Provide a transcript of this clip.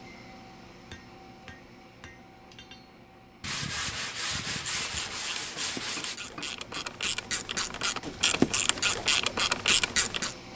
(no speech)